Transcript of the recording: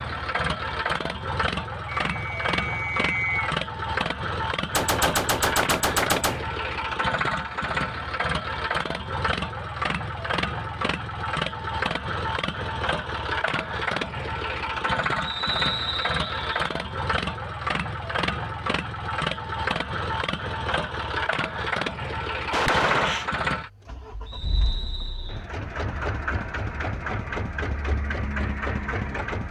(no speech)